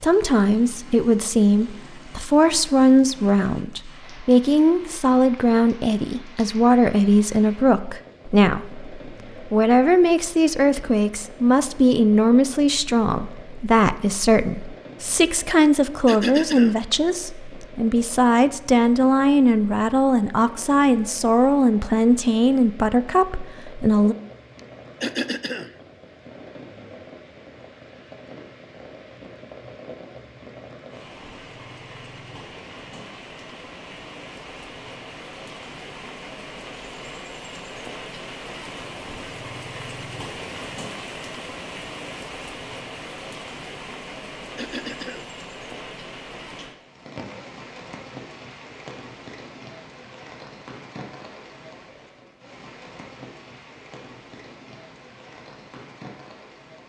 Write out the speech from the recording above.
Sometimes, it would seem, the force runs round, making solid ground eddy as water eddies in a brook. Now, whatever makes these earthquakes must be enormously strong, that is certain. 6 kinds of clovers and vetches, and besides dandelion and rattle and oxeye and sorrel and plantain and buttercup and a